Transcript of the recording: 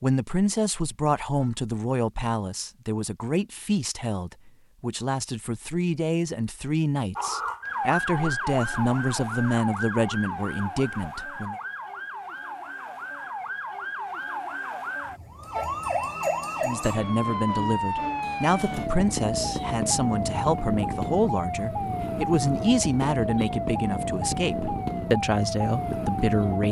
When the princess was brought home to the royal palace, there was a great feast held, which lasted for 3 days and 3 nights. After his death, numbers of the men of the regiment were indignant when that had never been delivered. Now that the princess had someone to help her make the hole larger, it was an easy matter to make it big enough to escape, said Trysdale with the bitter rage.